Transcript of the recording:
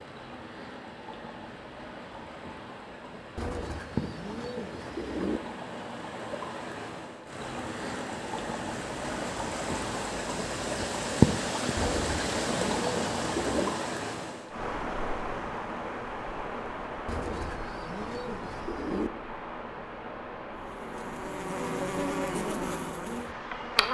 (no speech)